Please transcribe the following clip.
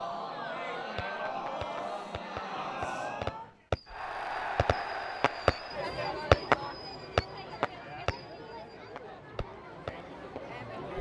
(no speech)